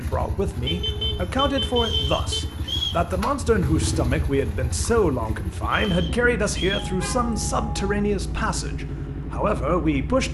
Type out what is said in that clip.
brought with me accounted for it thus, that the monster in whose stomach we had been so long confined had carried us here through some subterraneous passage. However, we pushed